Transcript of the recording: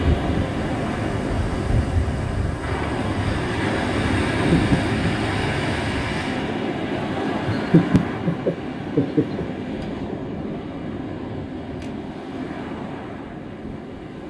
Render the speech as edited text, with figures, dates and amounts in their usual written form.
(no speech)